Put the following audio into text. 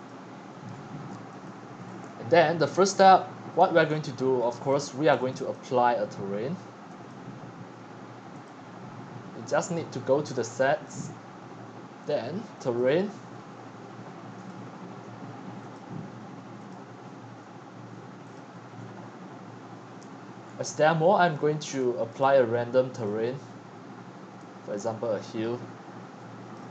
And then the first step, what we are going to do, of course, we are going to apply a terrain. You just need to go to the sets, then terrain, as demo, I'm going to apply a random terrain, for example a hill.